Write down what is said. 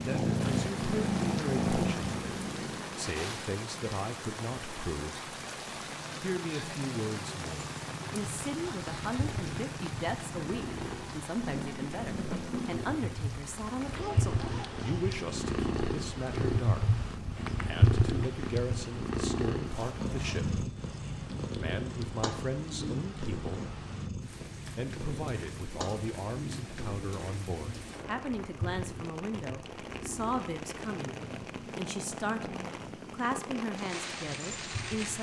As you heard me very patiently, saying things that I could not prove, hear me a few words more. In a city with 150 deaths a week, and sometimes even better, an undertaker sat on the council. You wish us to keep this matter dark, and to make a garrison of the stern part of the ship, manned with my friend's own people, and provided with all the arms and powder on board. Happening to glance from a window, saw Viv's coming, and she started, clasping her hands together in